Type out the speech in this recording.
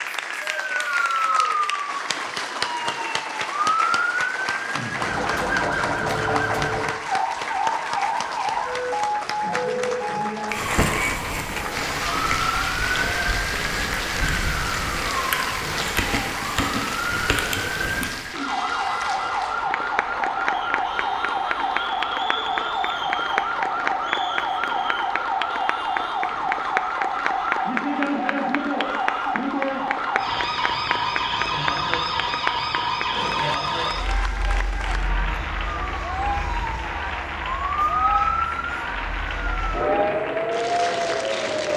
(no speech)